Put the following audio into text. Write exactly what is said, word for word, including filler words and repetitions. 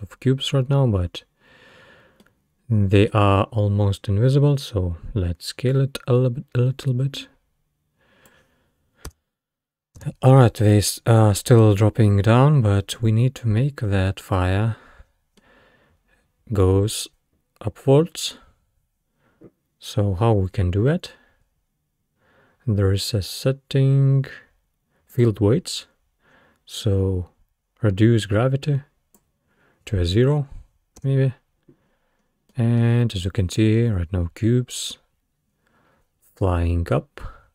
of cubes right now, but they are almost invisible, so let's scale it a little bit. A little bit. Alright, they're uh, still dropping down, but we need to make that fire goes upwards. So how we can do it? There is a setting, field weights, so reduce gravity to a zero maybe, and as you can see right now, cubes flying up